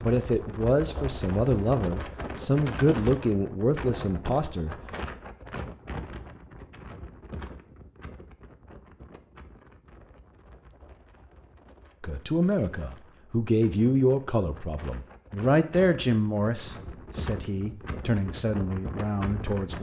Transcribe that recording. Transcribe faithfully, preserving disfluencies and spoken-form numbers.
But if it was for some other lover, some good-looking, worthless impostor, to America, who gave you your color problem. "You're right there, Jim Morris," said he, turning suddenly round towards